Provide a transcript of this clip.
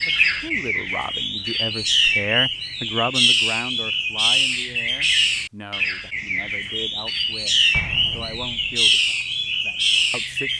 But hey, little robin, did you ever scare a grub on the ground or fly in the air? No, that you never did, I'll swear. So I won't kill the cock. That's why. About 6